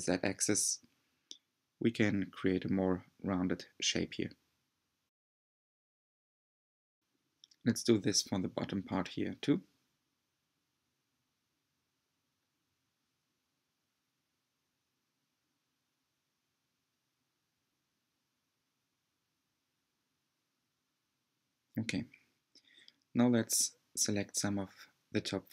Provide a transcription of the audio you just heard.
z-axis, we can create a more rounded shape here. Let's do this for the bottom part here too. Okay, now let's select some of the top